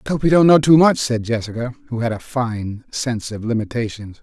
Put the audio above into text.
"Hope you don't know too much," said Jessica, who had a fine sense of limitations.